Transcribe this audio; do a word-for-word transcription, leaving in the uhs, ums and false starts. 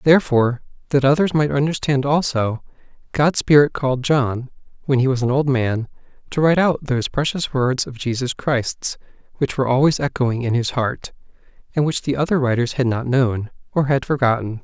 Therefore, that others might understand also, God's Spirit called John, when he was an old man, to write out those precious words of Jesus Christ's, which were always echoing in his heart, and which the other writers had not known, or had forgotten.